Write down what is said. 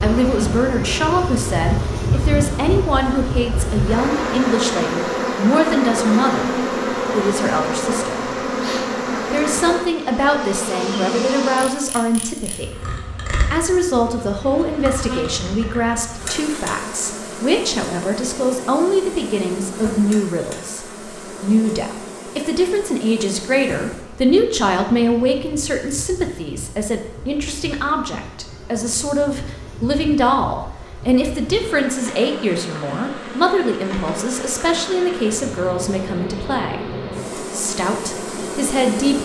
I believe it was Bernard Shaw who said, if there is anyone who hates a young English lady more than does her mother, it is her elder sister. There is something about this saying, however, that arouses our antipathy. As a result of the whole investigation, we grasp two facts, which, however, disclose only the beginnings of new riddles, new doubt. If the difference in age is greater, the new child may awaken certain sympathies as an interesting object, as a sort of living doll. And if the difference is 8 years or more, motherly impulses, especially in the case of girls, may come into play. Stout, his head deep